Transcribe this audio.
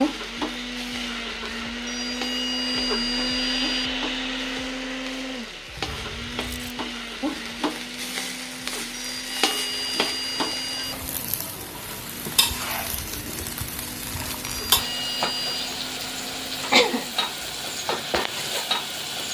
(no speech)